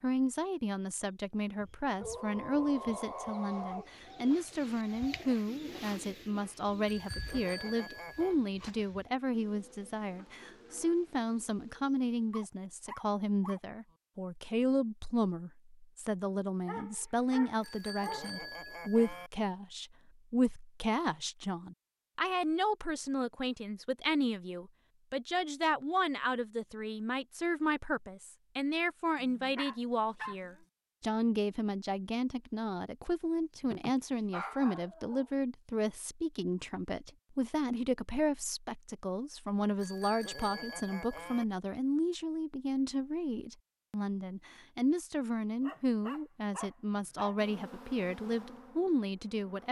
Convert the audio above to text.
Her anxiety on the subject made her press for an early visit to London, and Mr. Vernon, who, as it must already have appeared, lived only to do whatever he was desired, soon found some accommodating business to call him thither. "For Caleb Plummer," said the little man, spelling out the direction. "With cash. With cash, John." "I had no personal acquaintance with any of you, but judged that one out of the three might serve my purpose, and therefore invited you all here." John gave him a gigantic nod, equivalent to an answer in the affirmative delivered through a speaking trumpet. With that, he took a pair of spectacles from one of his large pockets and a book from another, and leisurely began to read. London, and Mr. Vernon, who, as it must already have appeared, lived only to do whatever